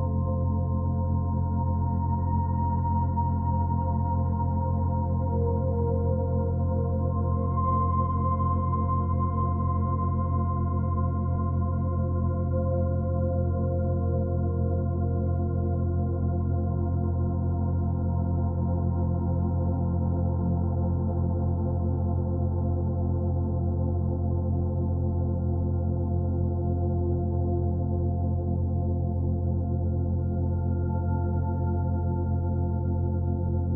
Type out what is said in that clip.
(no speech)